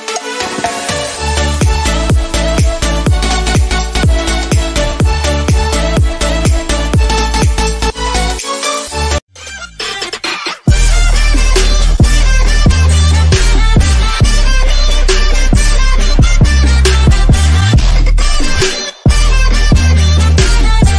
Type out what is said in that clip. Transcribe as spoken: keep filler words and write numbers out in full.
(no speech)